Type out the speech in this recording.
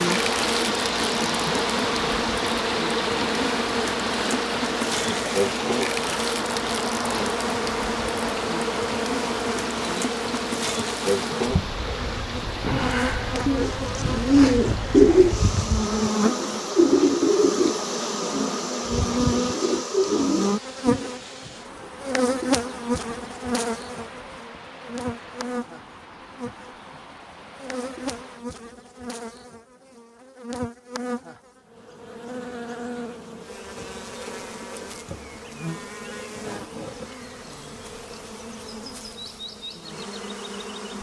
(no speech)